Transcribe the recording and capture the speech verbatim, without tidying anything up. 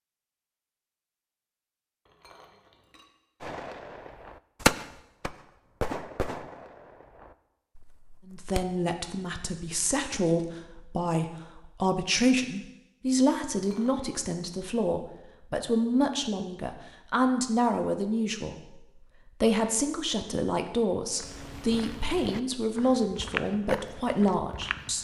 and then let the matter be settled by arbitration. These latter did not extend to the floor, but were much longer and narrower than usual. They had single shutter-like doors. The panes were of lozenge form, but quite large.